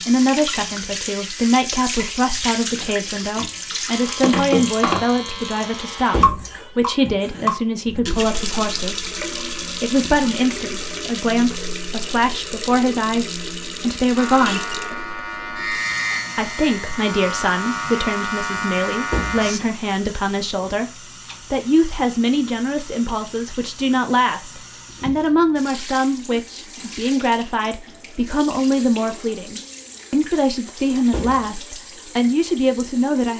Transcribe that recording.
In another second or two, the nightcap was thrust out of the carriage window, and a stentorian voice bellowed to the driver to stop, which he did as soon as he could pull up his horses. It was but an instant, a glance, a flash before his eyes, and they were gone. "I think, my dear son," returned Mrs. Maylie, laying her hand upon his shoulder, "that youth has many generous impulses which do not last, and that among them are some which, being gratified, become only the more fleeting. Think that I should see him at last, and you should be able to know that I